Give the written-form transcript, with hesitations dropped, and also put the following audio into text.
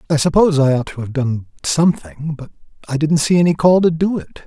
I suppose I ought to have done something, but I didn't see any call to do it.